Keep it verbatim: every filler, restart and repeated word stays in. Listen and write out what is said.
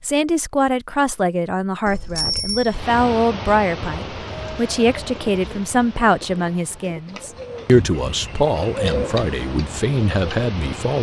Sandy squatted cross-legged on the hearthrug and lit a foul old briar pipe, which he extricated from some pouch among his skins. Dear to us, Paul and Friday would fain have had me follow